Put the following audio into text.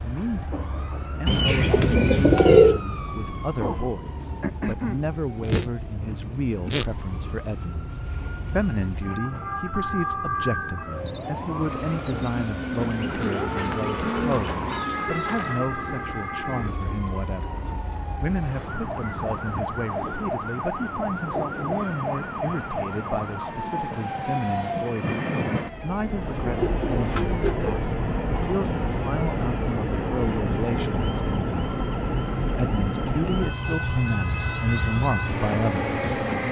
Me and with other boys, but never wavered in his real preference for Edmund. Feminine beauty he perceives objectively, as he would any design of flowing curves and delicate clothing, but it has no sexual charm for him whatever. Women have put themselves in his way repeatedly, but he finds himself more and more irritated by their specifically feminine avoidance. Neither regrets anything in the past, but feels that the final outcome of their earlier relation has been right. Edmund's beauty is still pronounced and is remarked by others.